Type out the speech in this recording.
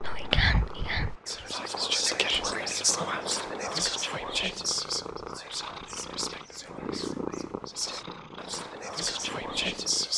No, we can't.